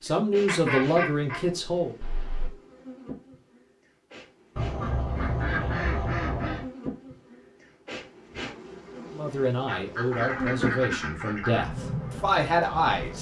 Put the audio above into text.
Some news of the lugger in Kit's Hole. Mother and I owed our preservation from death. If I had eyes,